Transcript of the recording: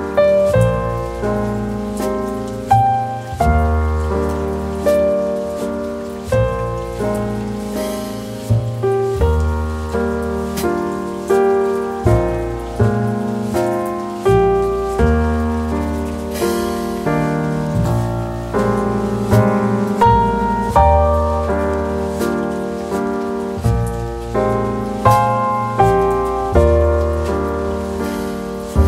(no speech)